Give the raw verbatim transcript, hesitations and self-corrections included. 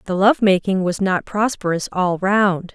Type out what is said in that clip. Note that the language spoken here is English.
The lovemaking was not prosperous all round.